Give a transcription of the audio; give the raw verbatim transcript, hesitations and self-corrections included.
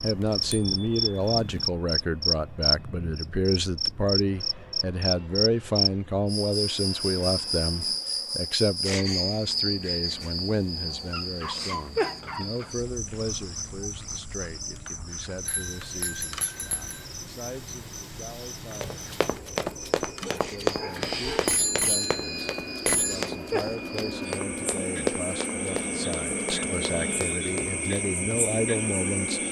I have not seen the meteorological record brought back, but it appears that the party had had very fine, calm weather since we left them, except during the last three days when wind has been very strong. If no further blizzard clears the strait, it could be set for this season. The sides of the Jolly Fire should have been steep junctions. The entire place is known today and plastered up the sides. This activity admitted no idle moments